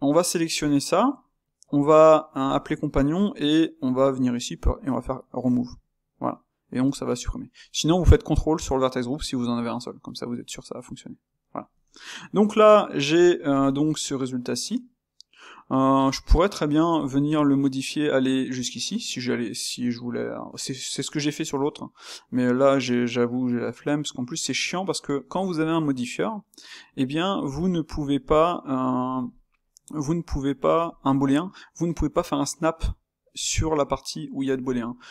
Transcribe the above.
on va sélectionner ça, on va appeler compagnon, et on va venir ici, et on va faire remove. Voilà. Et donc ça va supprimer. Sinon vous faites CTRL sur le vertex group si vous en avez un seul, comme ça vous êtes sûr que ça va fonctionner. Voilà. Donc là, j'ai donc ce résultat-ci. Je pourrais très bien venir le modifier, aller jusqu'ici, si je voulais. C'est ce que j'ai fait sur l'autre, mais là j'avoue j'ai la flemme, parce qu'en plus c'est chiant, parce que quand vous avez un modifieur, eh bien vous ne pouvez pas un booléen, vous ne pouvez pas faire un snap sur la partie où il y a de booléen.